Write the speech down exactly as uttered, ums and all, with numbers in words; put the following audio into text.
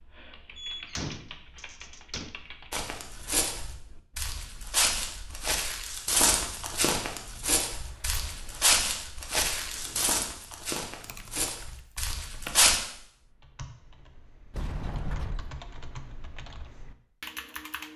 (no speech)